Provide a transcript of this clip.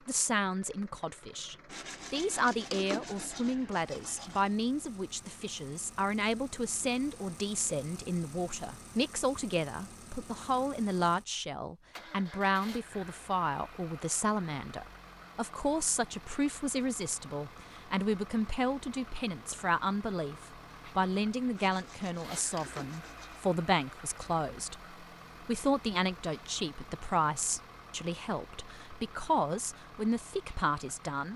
the sounds in codfish. These are the air or swimming bladders by means of which the fishes are enabled to ascend or descend in the water. Mix all together, put the whole in the large shell and brown before the fire or with the salamander. Of course, such a proof was irresistible, and we were compelled to do penance for our unbelief by lending the gallant colonel a sovereign, for the bank was closed. We thought the anecdote cheap at the price, actually helped, because when the thick part is done,